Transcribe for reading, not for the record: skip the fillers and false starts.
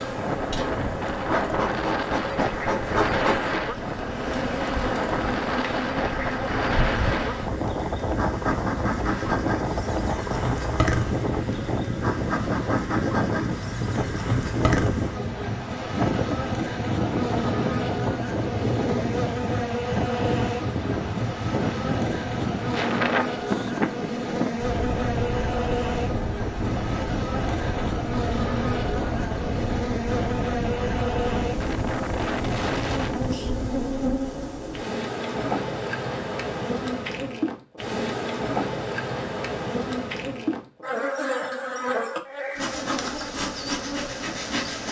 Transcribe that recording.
(no speech)